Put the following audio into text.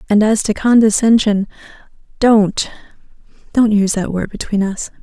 And as to condescension, don't use that word between us.